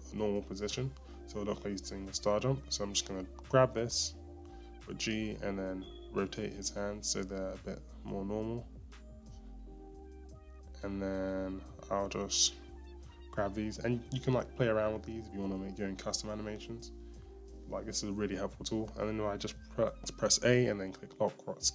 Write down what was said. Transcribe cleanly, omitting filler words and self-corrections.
normal position. So we're not using the star jump. So I'm just going to grab this with G and then rotate his hands so they're a bit more normal. And then I'll just grab these, and you can like play around with these if you want to make your own custom animations. Like, this is a really helpful tool. And then I just press A and then click lock